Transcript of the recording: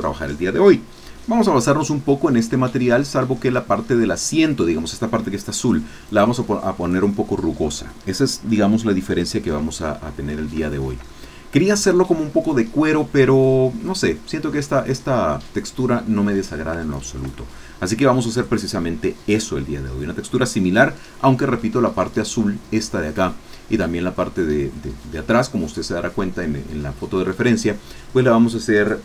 trabajar el día de hoy. Vamos a basarnos un poco en este material, salvo que la parte del asiento, digamos, esta parte que está azul, la vamos a poner un poco rugosa. Esa es, digamos, la diferencia que vamos a tener el día de hoy. Quería hacerlo como un poco de cuero, pero no sé, siento que esta textura no me desagrada en lo absoluto. Así que vamos a hacer precisamente eso el día de hoy. Una textura similar, aunque repito, la parte azul, esta de acá, y también la parte de atrás, como usted se dará cuenta en la foto de referencia, pues la vamos a hacer